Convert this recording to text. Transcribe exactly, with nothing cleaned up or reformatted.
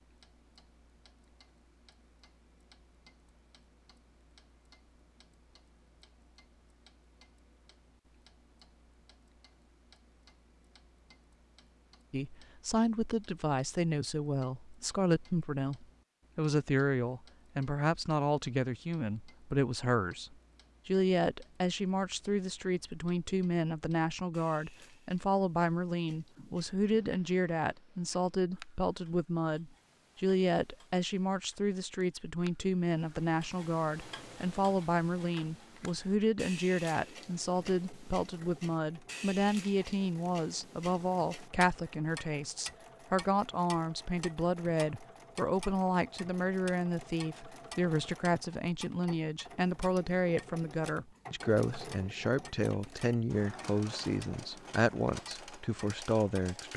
Signed with the device they know so well, Scarlet Pimpernel. It was ethereal, and perhaps not altogether human, but it was hers. Juliet, as she marched through the streets between two men of the National Guard, and followed by Merlin, was hooted and jeered at, insulted, pelted with mud. Juliet, as she marched through the streets between two men of the National Guard, and followed by Merlin, was hooted and jeered at, insulted, pelted with mud. Madame Guillotine was, above all, Catholic in her tastes. Her gaunt arms, painted blood red, were open alike to the murderer and the thief, the aristocrats of ancient lineage, and the proletariat from the gutter. Grouse and sharp-tailed ten-year close seasons, at once, to forestall their